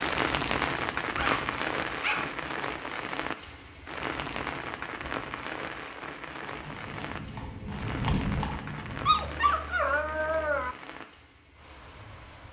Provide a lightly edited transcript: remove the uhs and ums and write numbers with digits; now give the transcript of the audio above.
(no speech)